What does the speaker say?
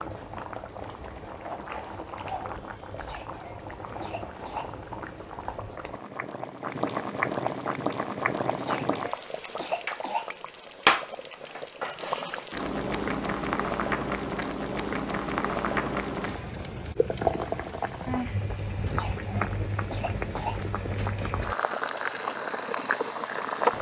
(no speech)